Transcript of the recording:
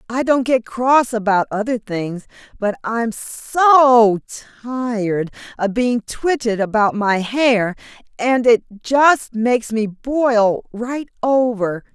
I don't get cross about other things, but I'm so tired of being twitted about my hair, and it just makes me boil right over.